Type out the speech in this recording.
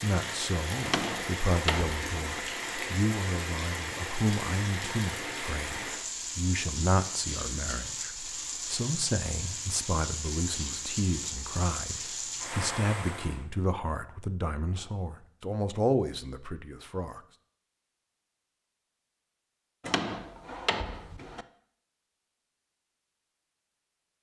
Not so, replied the yellow dwarf. You are a rival of whom I am too much afraid. You shall not see our marriage. So saying, in spite of Bellissima's tears and cries, he stabbed the king to the heart with a diamond sword. It's almost always in the prettiest frocks.